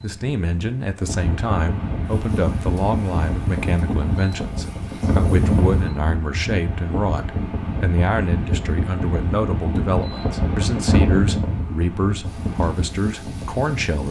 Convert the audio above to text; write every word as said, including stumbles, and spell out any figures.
The steam engine, at the same time, opened up the long line of mechanical inventions, of which wood and iron were shaped and wrought, and the iron industry underwent notable developments. Seeders, reapers, harvesters, corn shellers,